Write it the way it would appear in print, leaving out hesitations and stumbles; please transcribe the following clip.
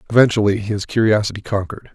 Eventually, his curiosity conquered.